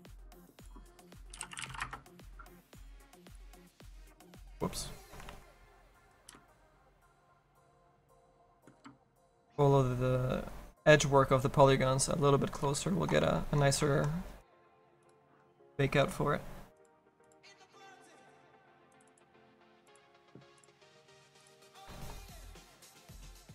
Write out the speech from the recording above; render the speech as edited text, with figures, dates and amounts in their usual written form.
Whoops. Follow the edge work of the polygons a little bit closer. We'll get a nicer fake out for it.